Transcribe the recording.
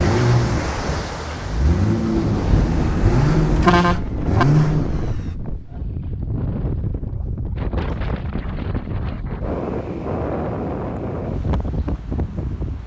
(no speech)